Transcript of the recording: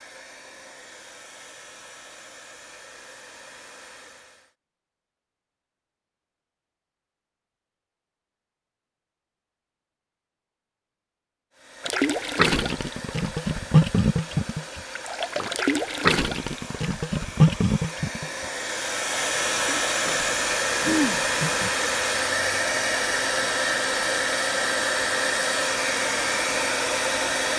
(no speech)